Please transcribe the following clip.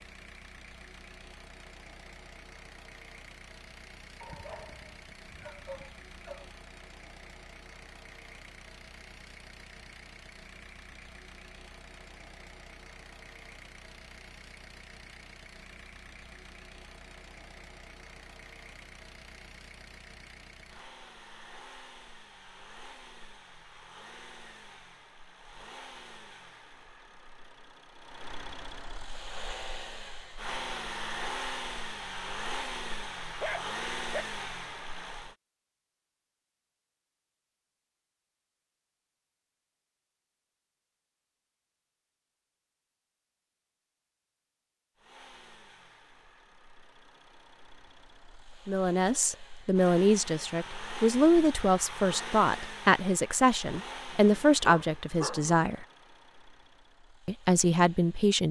Milaness, the Milanese district, was Louis XII's first thought at his accession and the first object of his desire. As he had been patient